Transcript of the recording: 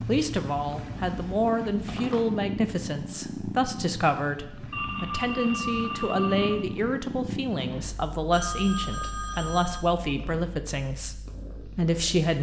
Least of all had the more than feudal magnificence, thus discovered, a tendency to allay the irritable feelings of the less ancient and less wealthy Berlifitzings. And if she had